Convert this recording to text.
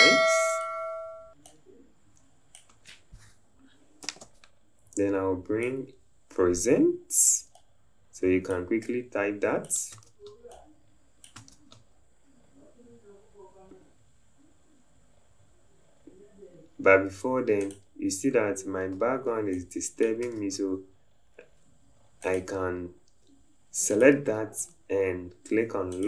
Then I'll bring present, so you can quickly type that. But before then, you see that my background is disturbing me, so I can select that and click on